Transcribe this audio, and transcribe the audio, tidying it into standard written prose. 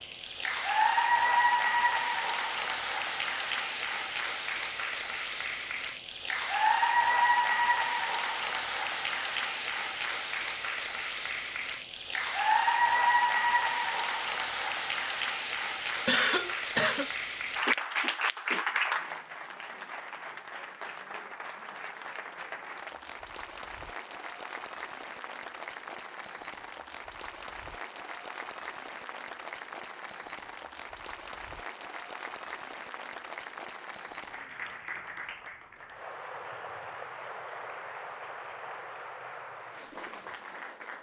(no speech)